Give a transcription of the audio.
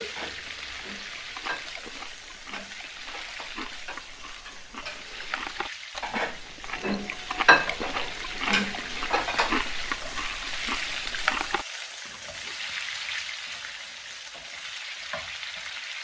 (no speech)